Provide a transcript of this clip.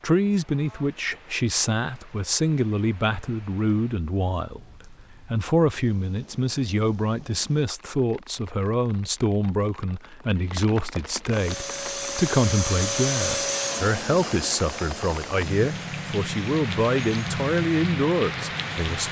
Trees beneath which she sat were singularly battered, rude, and wild, and for a few minutes Mrs. Yeobright dismissed thoughts of her own storm-broken and exhausted state to contemplate theirs. "Her health is suffering from it, I hear, for she will bide entirely indoors in the